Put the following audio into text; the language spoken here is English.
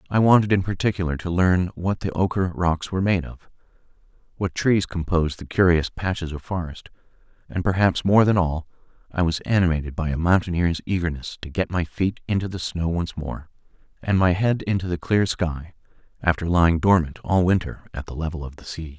I wanted in particular to learn what the ochre rocks were made of, what trees composed the curious patches of forest, and perhaps more than all, I was animated by a mountaineer's eagerness to get my feet into the snow once more, and my head into the clear sky, after lying dormant all winter at the level of the sea.